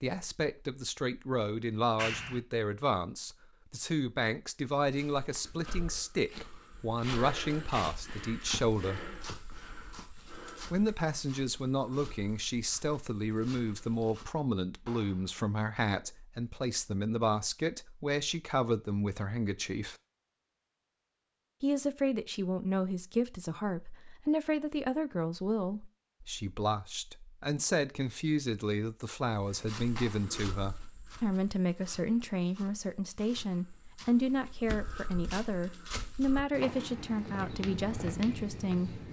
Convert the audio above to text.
the aspect of the straight road enlarged with their advance, the two banks dividing like a splitting stick, one rushing past at each shoulder. When the passengers were not looking, she stealthily removed the more prominent blooms from her hat and placed them in the basket, where she covered them with her handkerchief. He is afraid that she won't know his gift is a harp, and afraid that the other girls will. She blushed, and said confusedly that the flowers had been given to her. I meant to make a certain train from a certain station, and do not care for any other, no matter if it should turn out to be just as interesting.